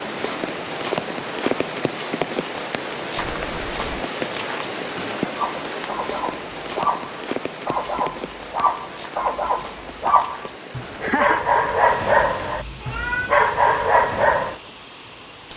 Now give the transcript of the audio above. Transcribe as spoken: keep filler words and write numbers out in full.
(no speech)